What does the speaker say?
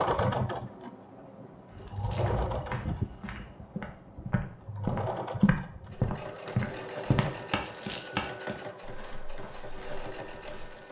(no speech)